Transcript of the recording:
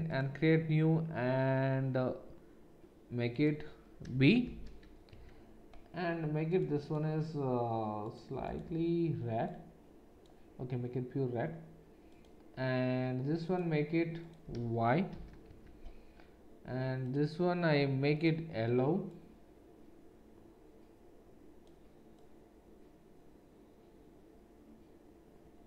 and create new and make it B and make it, this one is slightly red. Okay, make it pure red, and this one make it Y, and this one I make it yellow,